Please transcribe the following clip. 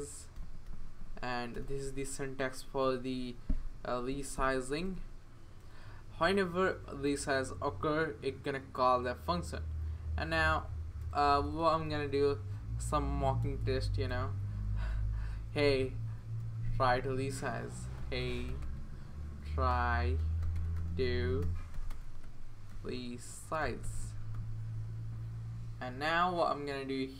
and this is the syntax for the resizing. Whenever resize occur, it's gonna call that function. And now what I'm gonna do, some mocking test, you know. Hey, try to resize. Hey, try to resize. And now what I'm gonna do